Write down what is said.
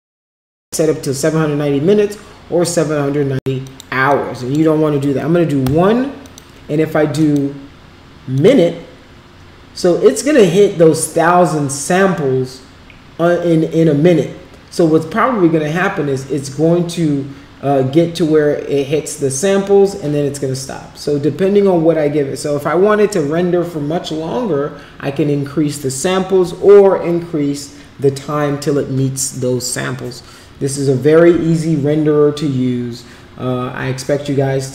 set up to 790 minutes or 790 hours, and you don't want to do that. I'm going to do 1, and if I do minute, so it's going to hit those 1,000 samples in a minute. So what's probably going to happen is it's going to get to where it hits the samples, and then it's going to stop. So depending on what I give it. So if I wanted to render for much longer, I can increase the samples or increase the time till it meets those samples. This is a very easy renderer to use. I expect you guys